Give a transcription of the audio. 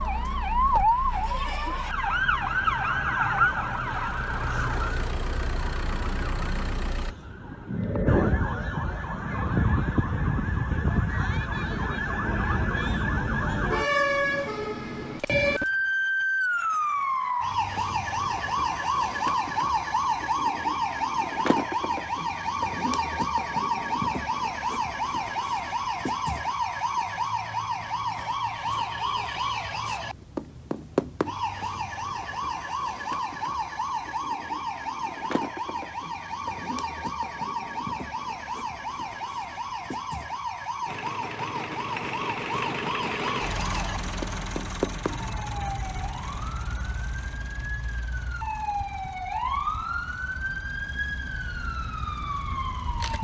(no speech)